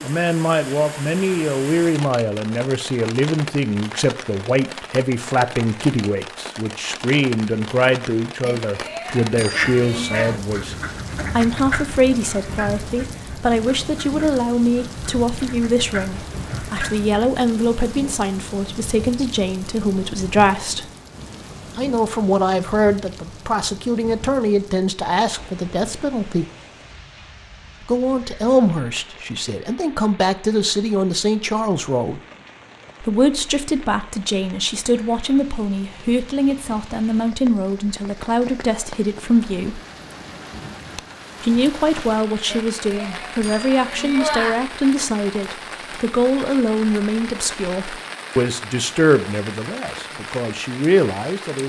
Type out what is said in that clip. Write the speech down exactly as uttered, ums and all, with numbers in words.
A man might walk many a weary mile and never see a living thing except the white, heavy flapping kittiwakes, which screamed and cried to each other with their shrill, sad voices. "I'm half afraid," he said quietly, "but I wish that you would allow me to offer you this ring." After the yellow envelope had been signed for, it was taken to Jane, to whom it was addressed. "I know from what I've heard that the prosecuting attorney intends to ask for the death penalty." "Go on to Elmhurst," she said, "and then come back to the city on the Saint Charles Road." The words drifted back to Jane as she stood watching the pony hurtling itself down the mountain road until a cloud of dust hid it from view. She knew quite well what she was doing. Her every action was direct and decided. The goal alone remained obscure. Was disturbed nevertheless, because she realized that it